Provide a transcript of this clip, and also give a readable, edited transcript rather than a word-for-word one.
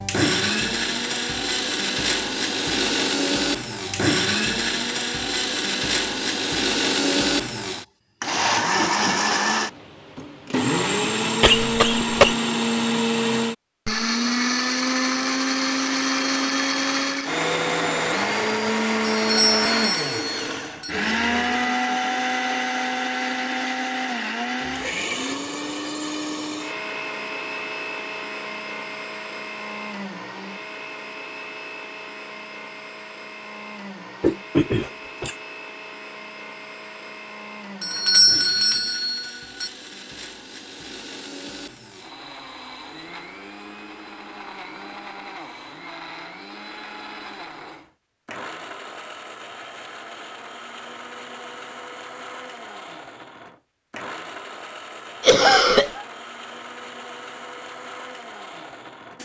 (no speech)